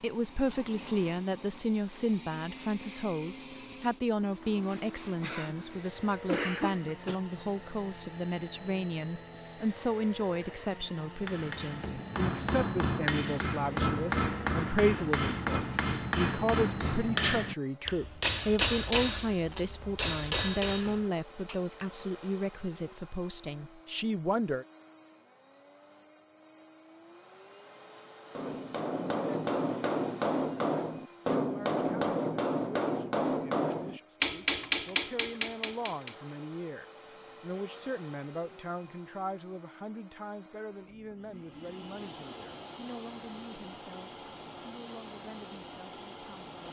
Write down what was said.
It was perfectly clear that the Signor Sinbad, Francis Holles, had the honour of being on excellent terms with the smugglers and bandits along the whole coast of the Mediterranean, and so enjoyed exceptional privileges. We accept this amiable slavishness and praiseworthy folk. We call this pretty treachery true. They have been all hired this fortnight, and there are none left but those absolutely requisite for posting. She wondered. In which certain men about town contrive to live 100 times better than even men with ready money can do. He no longer knew himself. He no longer rendered himself an accountable